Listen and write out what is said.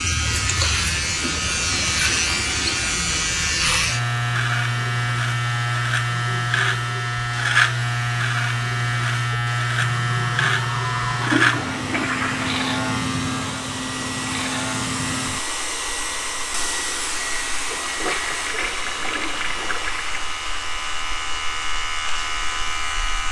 (no speech)